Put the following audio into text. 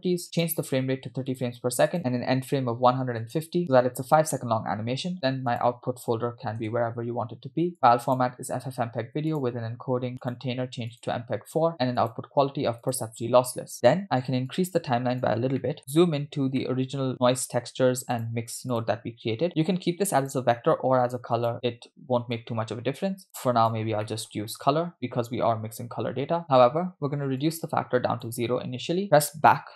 change the frame rate to 30 frames per second and an end frame of 150 so that it's a 5-second long animation. Then my output folder can be wherever you want it to be. File format is FFmpeg video with an encoding container changed to MPEG-4 and an output quality of perceptually lossless. Then I can increase the timeline by a little bit, zoom into the original noise, textures and mix node that we created. You can keep this as a vector or as a color. It won't make too much of a difference. For now, maybe I'll just use color because we are mixing color data. However, we're going to reduce the factor down to 0 initially, press back